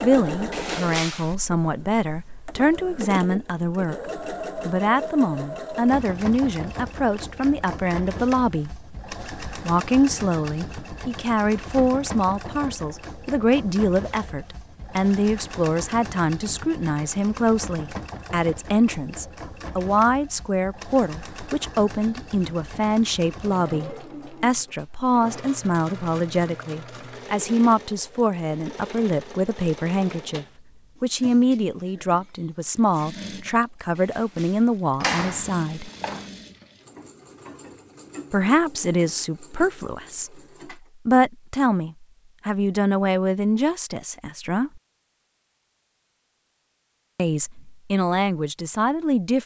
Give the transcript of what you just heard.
Billy, her ankle somewhat better, turned to examine other work, but at the moment another Venusian approached from the upper end of the lobby. Walking slowly, he carried 4 small parcels with a great deal of effort, and the explorers had time to scrutinize him closely. At its entrance, a wide square portal which opened into a fan-shaped lobby. Estra paused and smiled apologetically as he mopped his forehead and upper lip with a paper handkerchief, which he immediately dropped into a small, trap-covered opening in the wall at his side. Perhaps it is superfluous, but tell me, have you done away with injustice, Estra? In a language decidedly different